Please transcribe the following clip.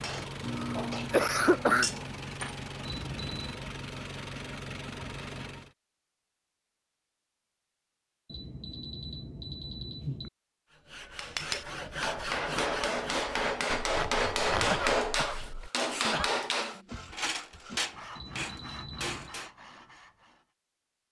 (no speech)